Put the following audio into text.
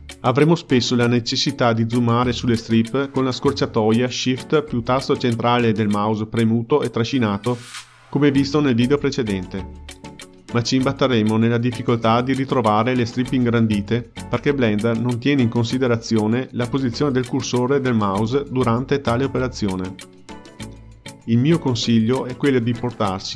Avremo spesso la necessità di zoomare sulle strip con la scorciatoia Shift più tasto centrale del mouse premuto e trascinato, come visto nel video precedente. Ma ci imbatteremo nella difficoltà di ritrovare le strip ingrandite perché Blender non tiene in considerazione la posizione del cursore del mouse durante tale operazione. Il mio consiglio è quello di portarsi